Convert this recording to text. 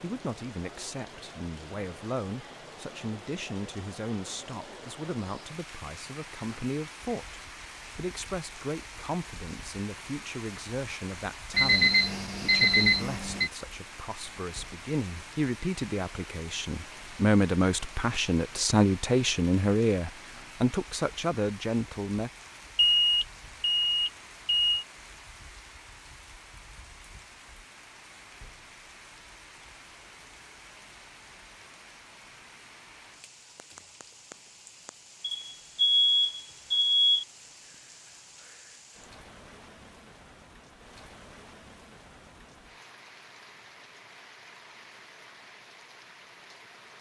He would not even accept, in the way of loan, such an addition to his own stock as would amount to the price of a company of foot, but expressed great confidence in the future exertion of that talent which had been blessed with such a prosperous beginning. He repeated the application, murmured a most passionate salutation in her ear, and took such other gentle